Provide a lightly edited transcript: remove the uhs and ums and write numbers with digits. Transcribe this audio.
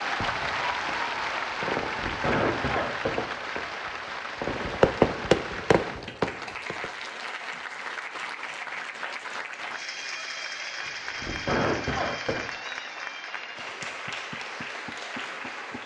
(no speech)